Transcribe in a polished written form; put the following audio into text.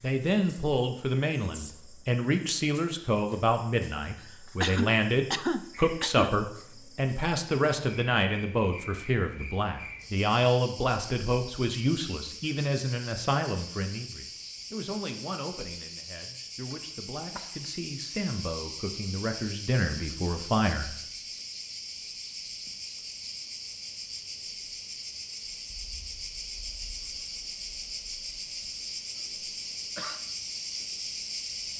They then pulled for the mainland and reached Sealer's Cove about midnight, where they landed, cooked supper, and passed the rest of the night in the boat for fear of the blacks. The Isle of Blasted Hopes was useless, even as an asylum for inebriates. There was only one opening in the head, through which the blacks could see Sambo cooking the wreckers' dinner before a fire.